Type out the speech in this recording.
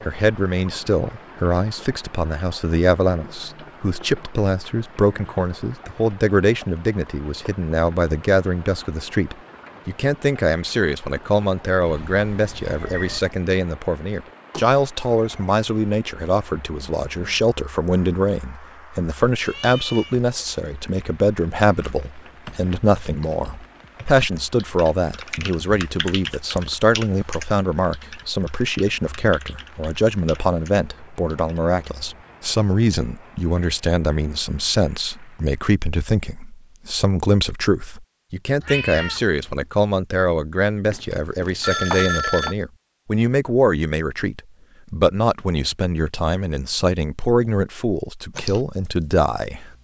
Her head remained still, her eyes fixed upon the house of the Avellanos, whose chipped pilasters, broken cornices, the whole degradation of dignity was hidden now by the gathering dusk of the street. You can't think I am serious when I call Montero a gran bestia every second day in the Porvenir. Giles Toller's miserly nature had offered to his lodger shelter from wind and rain, and the furniture absolutely necessary to make a bedroom habitable, and nothing more. Passion stood for all that, and he was ready to believe that some startlingly profound remark, some appreciation of character, or a judgment upon an event, bordered on the miraculous. Some reason, you understand I mean some sense, may creep into thinking. Some glimpse of truth. You can't think I am serious when I call Montero a gran bestia every second day in the Porvenir. When you make war you may retreat, but not when you spend your time in inciting poor ignorant fools to kill and to die.